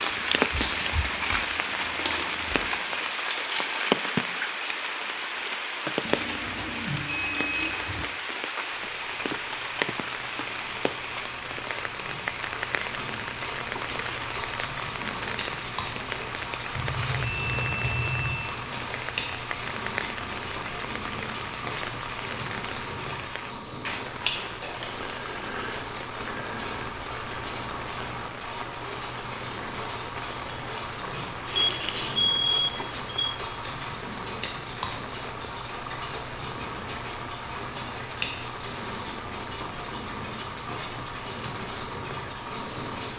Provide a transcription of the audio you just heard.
(no speech)